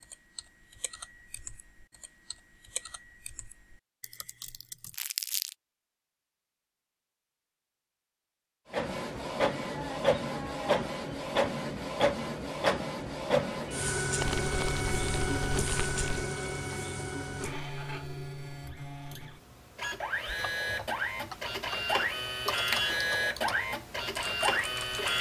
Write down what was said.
(no speech)